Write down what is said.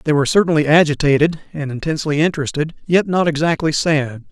They were certainly agitated and intensely interested, yet not exactly sad.